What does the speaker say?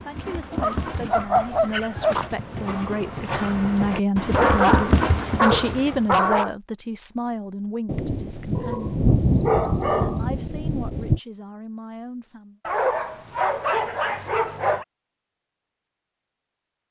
"Thank you, little miss," said the man, in a less respectful and grateful tone than Maggie anticipated, and she even observed that he smiled and winked at his companion. "I've seen what riches are in my own family."